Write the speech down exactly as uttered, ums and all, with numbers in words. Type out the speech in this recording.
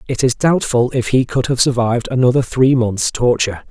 It is doubtful if he could have survived another three months' torture.